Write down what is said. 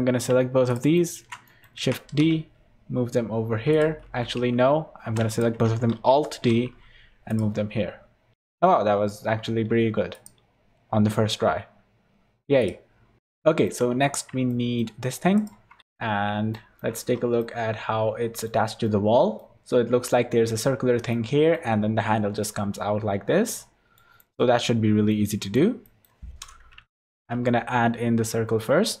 I'm gonna select both of these, Shift D, move them over here. Actually, no, I'm gonna select both of them, Alt D, and move them here. Oh, that was actually pretty good on the first try. Yay. Okay, so next we need this thing, and let's take a look at how it's attached to the wall. So it looks like there's a circular thing here, and then the handle just comes out like this. So that should be really easy to do. I'm gonna add in the circle first.